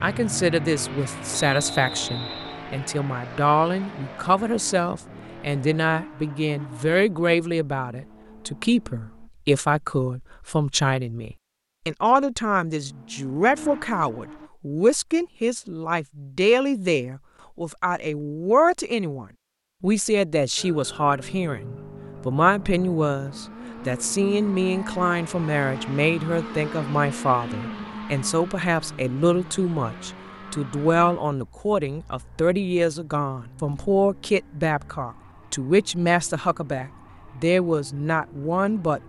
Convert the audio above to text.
I consider this with satisfaction until my darling recovered herself, and then I began very gravely about it to keep her, if I could, from chiding me. And all the time this dreadful coward risking his life daily there without a word to anyone. We said that she was hard of hearing, but my opinion was that seeing me inclined for marriage made her think of my father, and so perhaps a little too much to dwell on the courting of 30 years agone. From poor Kit Babcock to rich Master Huckaback, there was not one but